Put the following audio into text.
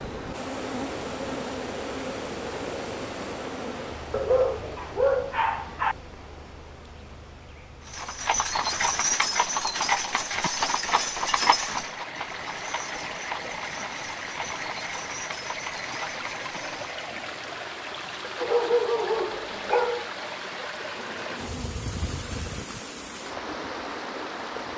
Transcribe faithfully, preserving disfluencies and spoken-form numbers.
(no speech)